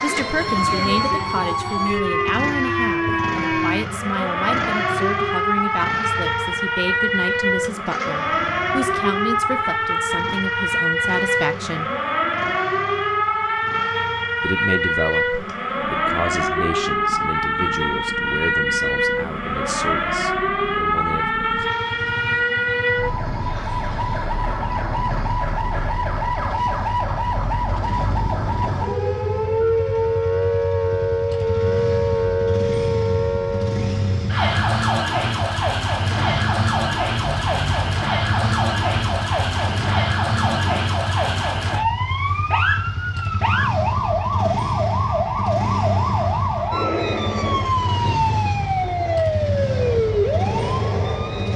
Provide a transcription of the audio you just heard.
Mr. Perkins remained at the cottage for nearly an hour and a half, and a quiet smile might have been observed hovering about his lips as he bade good night to Mrs. Butler, whose countenance reflected something of his own satisfaction. But it may develop. It causes nations and individuals to wear themselves out in its service, and when they have